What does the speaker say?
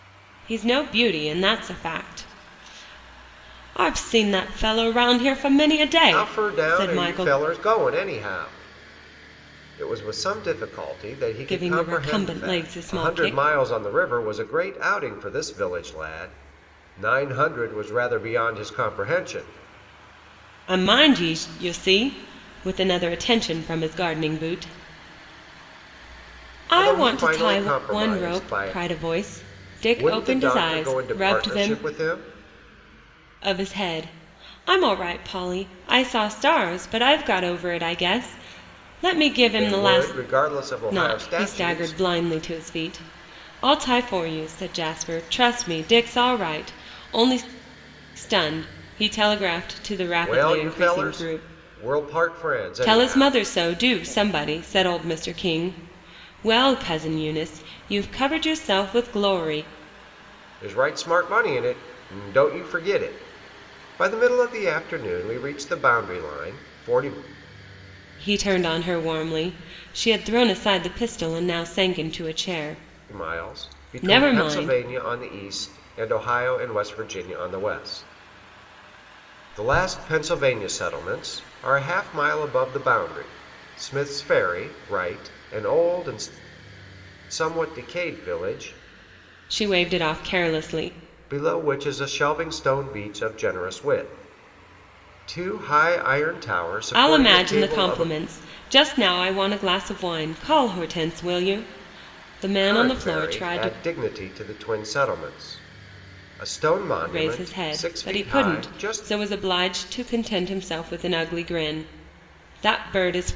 "He's no beauty, and that's a fact." "I've seen that fellow round here for many a day," "How fur down are you fellers going, anyhow?" It was with some difficulty that he could comprehend that 100 miles on the river was a great outing for this village lad. 900 was rather beyond his comprehension. "And mind ye, you see," with another attention from his gardening boot. "I want to tie one rope," cried a voice. Dick opened his eyes, rubbed them of his head. "I'm all right, Polly. I saw stars, but I've got over it, I guess. Let me give him the last regardless of Ohio statutes." He staggered blindly to his feet. "I'll tie for you," said Jasper. "Trust me, Dick's all right. Only stunned," he telegraphed to the rapidly increasing group. "We'll part friends. Tell his mother so, do, somebody," said old Mr. King. "Well, Cousin Eunice, you've covered yourself with glory." "There's right smart money in it, and don't you forget it." By the middle of the afternoon we reached the boundary line, 40. He turned on her warmly. She had thrown aside the pistol and now sank into a chair. "Miles between Pennsylvania on the east and Ohio and West Virginia on the west. The last Pennsylvania settlements are a half-mile above the boundary. Smith's Ferry, right, an old and somewhat decayed village." She waved it off carelessly. "Below which is a shelving stone beach of generous width. 2 high iron towers." "I'll imagine the compliments. Just now I want a glass of wine. Call Hortense, will you?" The man on the floor tried to add dignity to the twin settlements. A stone monument, raise his head, 6 feet but he couldn't, high, so was obliged to content himself with an ugly grin. "That bird is